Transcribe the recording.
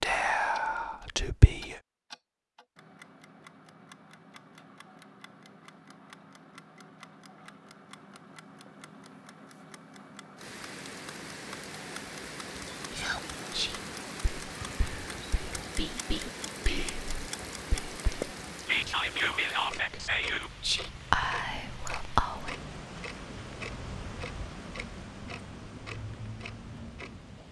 Dare to be. I will always